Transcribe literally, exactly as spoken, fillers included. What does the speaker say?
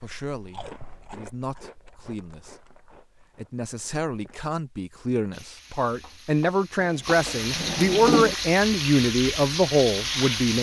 For surely it is not cleanness. It necessarily can't be clearness. Part, and never transgressing the order and unity of the whole would be